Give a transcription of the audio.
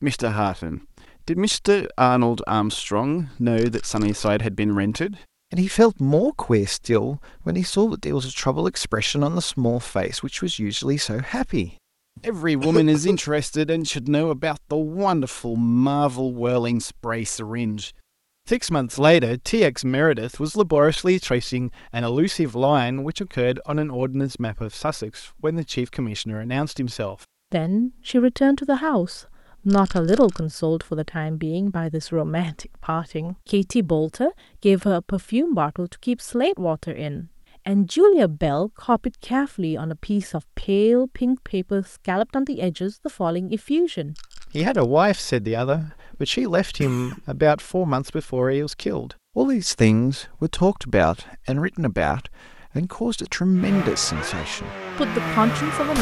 Mr. Harton, did Mr. Arnold Armstrong know that Sunnyside had been rented? And he felt more queer still when he saw that there was a troubled expression on the small face which was usually so happy. Every woman is interested and should know about the wonderful Marvel whirling spray syringe. 6 months later, T.X. Meredith was laboriously tracing an elusive line which occurred on an ordnance map of Sussex when the Chief Commissioner announced himself. Then she returned to the house, not a little consoled for the time being by this romantic parting. Katie Boulter gave her a perfume bottle to keep slate water in, and Julia Bell copied carefully on a piece of pale pink paper scalloped on the edges the following effusion. He had a wife, said the other, but she left him about 4 months before he was killed. All these things were talked about and written about and caused a tremendous sensation. Put the conscience of a